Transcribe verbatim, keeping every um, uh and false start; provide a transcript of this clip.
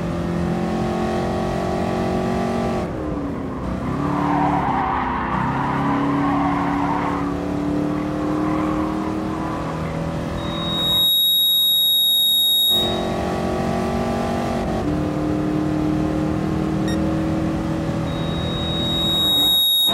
(no speech)